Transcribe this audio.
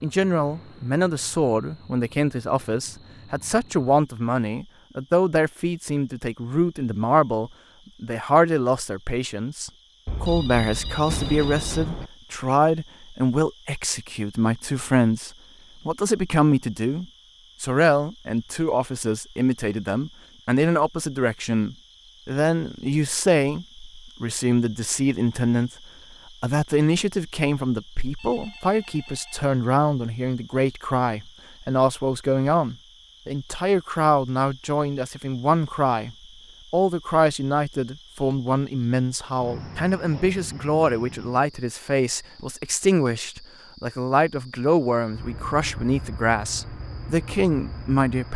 In general, men of the sword, when they came to his office, had such a want of money that though their feet seemed to take root in the marble, they hardly lost their patience. Colbert has caused to be arrested, tried, and will execute my 2 friends. What does it become me to do? Sorel and 2 officers imitated them, and in an opposite direction. Then you say, resumed the deceived intendant, that the initiative came from the people? Firekeepers turned round on hearing the great cry, and asked what was going on. The entire crowd now joined as if in one cry. All the cries united formed one immense howl. Kind of ambitious glory which lighted his face was extinguished, like a light of glowworms we crush beneath the grass. The king, my dear